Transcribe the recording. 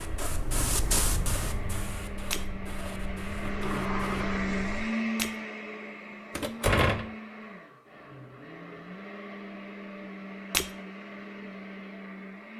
(no speech)